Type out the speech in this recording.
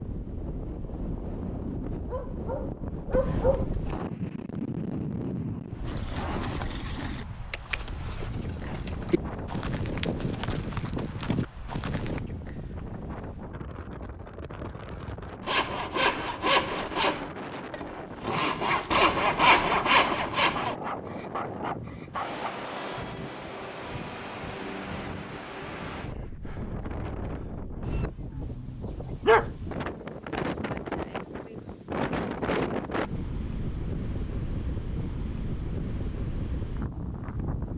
(no speech)